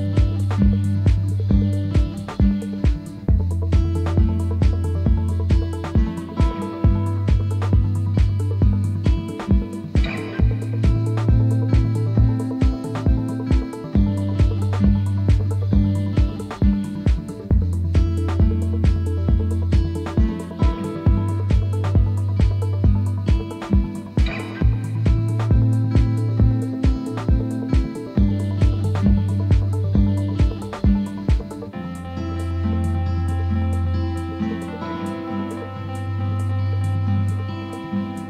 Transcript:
(no speech)